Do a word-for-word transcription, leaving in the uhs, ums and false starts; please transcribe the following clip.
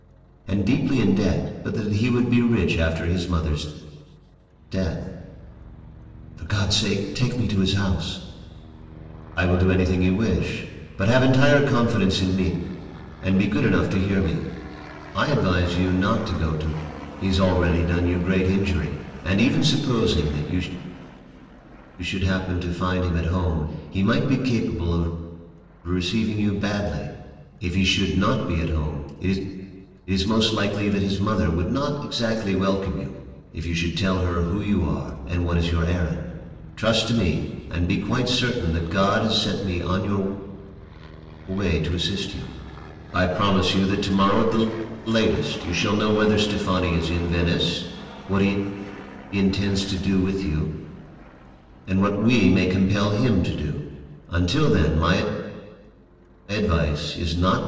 and deeply in debt, but that he would be rich after his mother's death. For God's sake, take me to his house. I will do anything you wish, but have entire confidence in me, and be good enough to hear me. I advise you not to go to him. He's already done you great injury, and even supposing that you, sh you should happen to find him at home, he might be capable of receiving you badly. If he should not be at home, it is, it is most likely that his mother would not exactly welcome you, if you should tell her who you are and what is your errand. Trust to me, and be quite certain that God has sent me on your way to assist you. I promise you that tomorrow at the latest you shall know whether Stefani is in Venice, what he intends to do with you, and what we may compel him to do. Until then, my advice is not